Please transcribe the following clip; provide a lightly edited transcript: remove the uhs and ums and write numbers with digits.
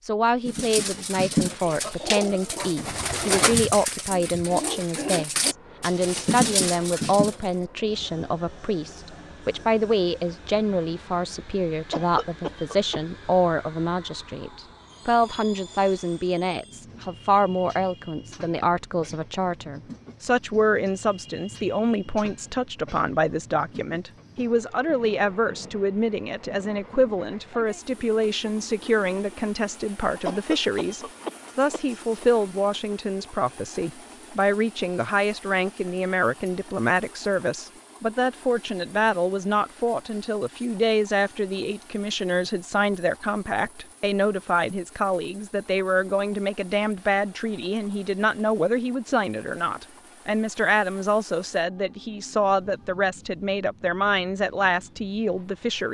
So while he played with his knife and fork, pretending to eat, he was really occupied in watching his guests, and in studying them with all the penetration of a priest, which, by the way, is generally far superior to that of a physician or of a magistrate. 1,200,000 bayonets have far more eloquence than the articles of a charter. Such were, in substance, the only points touched upon by this document. He was utterly averse to admitting it as an equivalent for a stipulation securing the contested part of the fisheries. Thus he fulfilled Washington's prophecy by reaching the highest rank in the American diplomatic service. But that fortunate battle was not fought until a few days after the 8 commissioners had signed their compact. They notified his colleagues that they were going to make a damned bad treaty, and he did not know whether he would sign it or not. And Mr. Adams also said that he saw that the rest had made up their minds at last to yield the fishery.